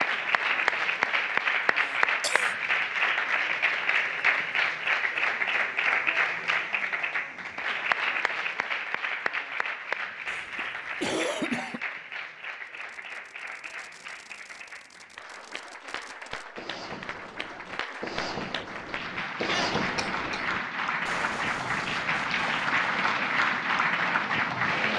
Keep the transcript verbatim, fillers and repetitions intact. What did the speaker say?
(no speech)